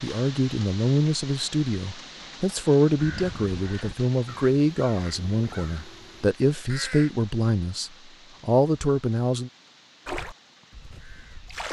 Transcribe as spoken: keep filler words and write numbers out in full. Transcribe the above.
He argued in the loneliness of his studio, henceforward to be decorated with a film of gray gauze in one corner, that if his fate were blindness, all the Torpenhausen